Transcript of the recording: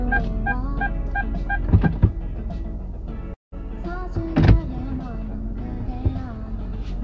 (no speech)